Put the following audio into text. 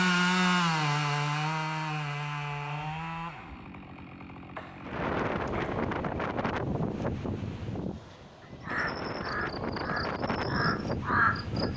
(no speech)